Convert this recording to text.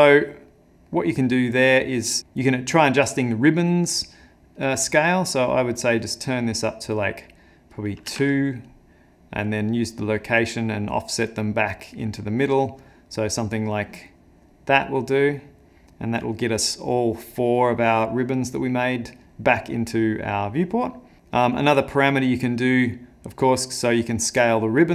So what you can do there is you can try adjusting the ribbons scale. So I would say just turn this up to like probably 2 and then use the location and offset them back into the middle. So something like that will do. And that will get us all 4 of our ribbons that we made back into our viewport. Another parameter you can do, of course, so you can scale the ribbon